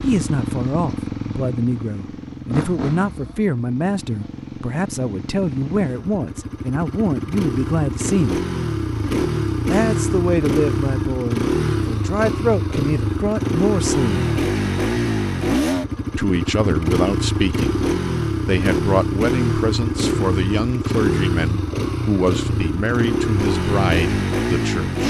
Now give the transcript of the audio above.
He is not far off," replied the Negro, "and if it were not for fear of my master, perhaps I would tell you where it was, and I warrant you would be glad to see me." "That's the way to live, my boy. A dry throat can neither grunt nor sing." To each other without speaking, they had brought wedding presents for the young clergyman who was to be married to his bride, the church.